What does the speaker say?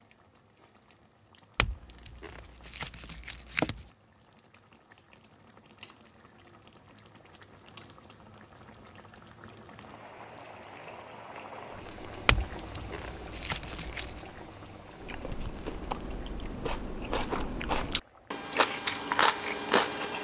(no speech)